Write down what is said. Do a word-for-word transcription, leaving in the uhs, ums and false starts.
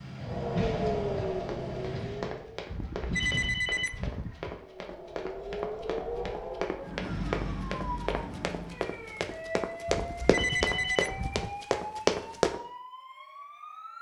(no speech)